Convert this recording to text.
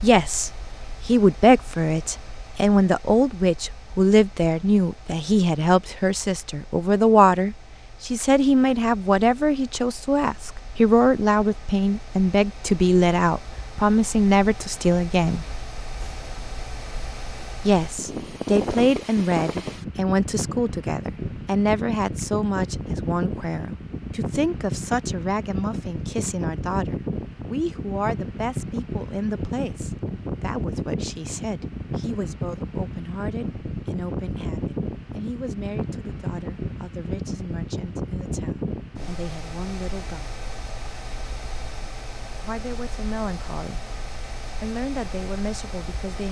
Yes, he would beg for it, and when the old witch who lived there knew that he had helped her sister over the water, she said he might have whatever he chose to ask. He roared loud with pain and begged to be let out, promising never to steal again. Yes, they played and read and went to school together, and never had so much as one quarrel. To think of such a ragamuffin kissing our daughter, we who are the best people in the place. That was what she said. He was both open-hearted and open-handed, and he was married to the daughter of the richest merchant in the town, and they had one little daughter. Why they were so melancholy? I learned that they were miserable because they